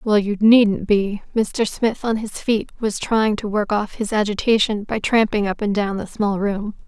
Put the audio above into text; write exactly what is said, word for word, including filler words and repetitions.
Well, you needn't be. Mister Smith on his feet was trying to work off his agitation by tramping up and down the small room.